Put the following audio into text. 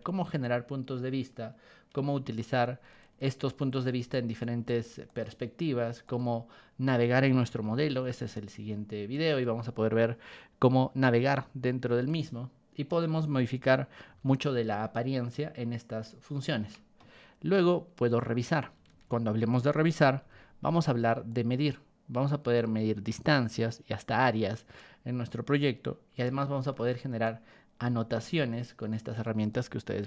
cómo generar puntos de vista, cómo utilizar estos puntos de vista en diferentes perspectivas, cómo navegar en nuestro modelo. Este es el siguiente video y vamos a poder ver cómo navegar dentro del mismo y podemos modificar mucho de la apariencia en estas funciones. Luego puedo revisar. Cuando hablemos de revisar, vamos a hablar de medir. Vamos a poder medir distancias y hasta áreas en nuestro proyecto y además vamos a poder generar anotaciones con estas herramientas que ustedes